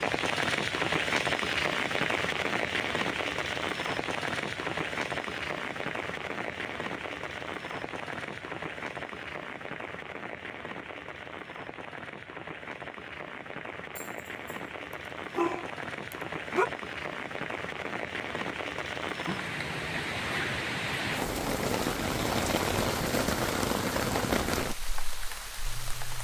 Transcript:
(no speech)